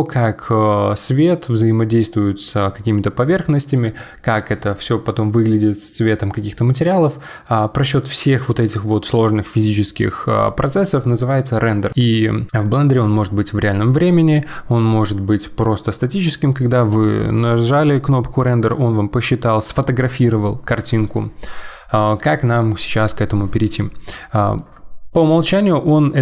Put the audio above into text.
как свет взаимодействует с какими-то поверхностями, как это все потом выглядит с цветом каких-то материалов. Просчет всех вот этих вот сложных физических процессов называется рендер. И в Blender он может быть в реальном времени, он может быть просто статическим, когда вы нажали кнопку рендер, он вам посчитал, сфотографировал картинку. Как нам сейчас к этому перейти? По умолчанию он